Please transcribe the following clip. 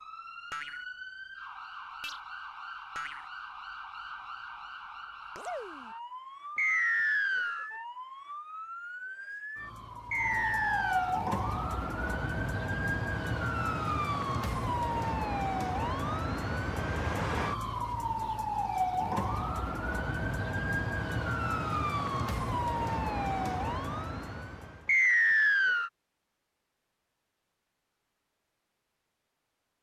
(no speech)